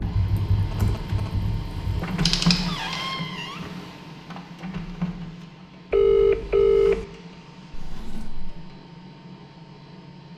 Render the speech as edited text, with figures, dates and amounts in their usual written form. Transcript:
(no speech)